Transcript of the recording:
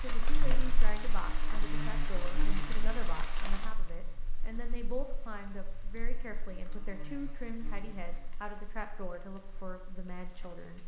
So the two ladies dragged a box under the trap door and put another box on the top of it, and then they both climbed up very carefully and put their two trim, tidy heads out of the trap door to look for the mad children.